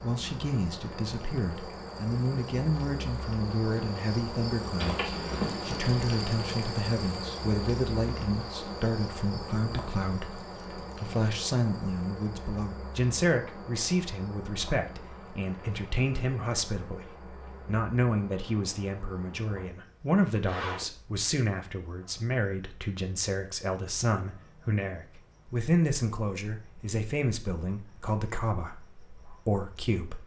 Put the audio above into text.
While she gazed, it disappeared, and the moon again emerging from the lurid and heavy thunderclouds, she turned her attention to the heavens, where the vivid lightnings darted from cloud to cloud, and flashed silently on the woods below. Genseric received him with respect, and entertained him hospitably, not knowing that he was the Emperor Majorian. One of the daughters was soon afterwards married to Genseric's eldest son, Huneric. Within this enclosure is a famous building called the Kaaba, or Cube.